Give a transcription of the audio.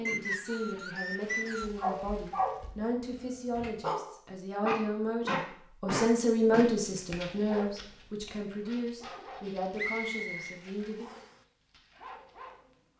It is seen that we have a mechanism in the body known to physiologists as the ideomotor or sensory motor system of nerves, which can produce, without the consciousness of the individual,